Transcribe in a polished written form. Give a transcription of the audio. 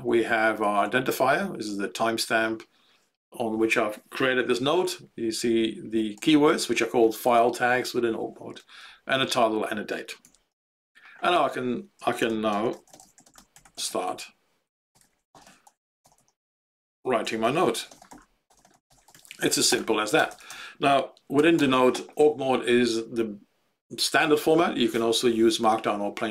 we have our identifier. This is the timestamp on which I've created this node. You see the keywords, which are called file tags within Alt-Mode, and a title and a date. And I can now start writing my node. It's as simple as that. Now, within the node, Alt-Mode is the standard format. You can also use Markdown or plain